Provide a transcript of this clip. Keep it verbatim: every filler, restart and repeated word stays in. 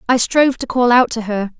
I strove to call out to her,